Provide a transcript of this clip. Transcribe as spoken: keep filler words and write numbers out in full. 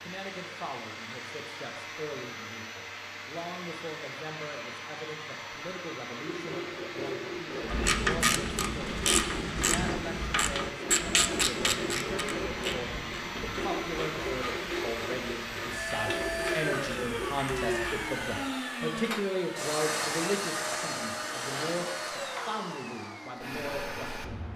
Connecticut followed in her footsteps early in youth. Long before November, it was evident that political revolution was that election the popular verdict already decided. Energy in the contest with the left, particularly with regard to the religious sentiments of the North, profoundly moved by the moral question